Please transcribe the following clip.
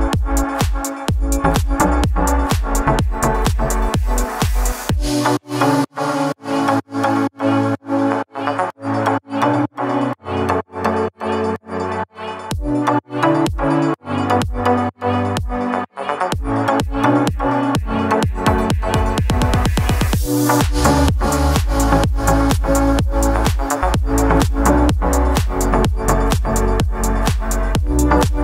(no speech)